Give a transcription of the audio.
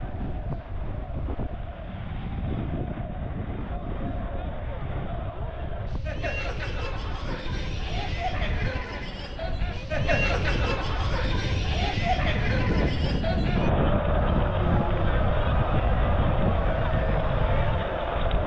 (no speech)